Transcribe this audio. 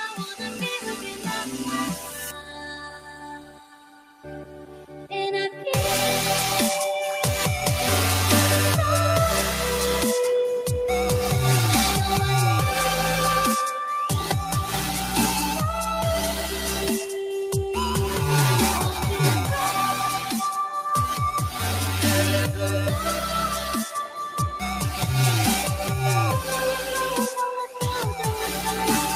(no speech)